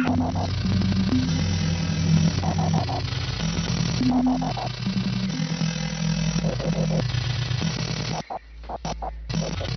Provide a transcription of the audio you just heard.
(no speech)